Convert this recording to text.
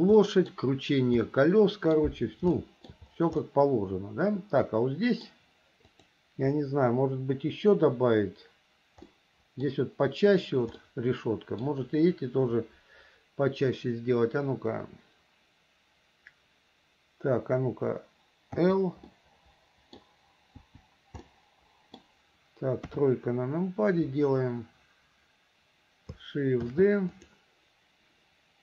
лошадь, кручение колес, короче, ну, все как положено, да? Так, а вот здесь, я не знаю, может быть еще добавить. Здесь вот почаще вот решетка. Может и эти тоже почаще сделать. А ну-ка. Так, а ну-ка. L. Так, тройка на нампаде делаем. Shift D.